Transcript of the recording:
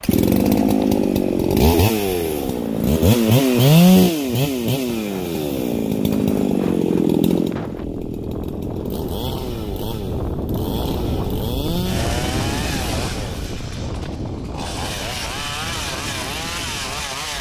(no speech)